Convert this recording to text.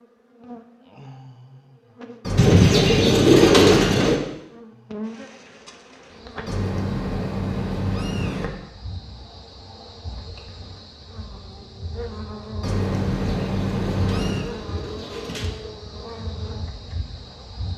(no speech)